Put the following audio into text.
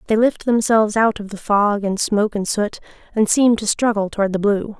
They lift themselves out of the fog and smoke and soot, and seem to struggle toward the blue.